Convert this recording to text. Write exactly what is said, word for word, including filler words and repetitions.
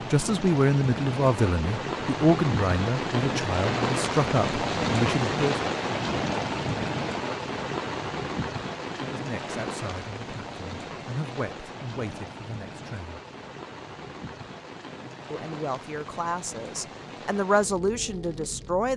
Just as we were in the middle of our villainy, the organ grinder and a child was struck up, and we should have heard his necks outside on the platform, and have wept and waited for the next train. And wealthier classes, and the resolution to destroy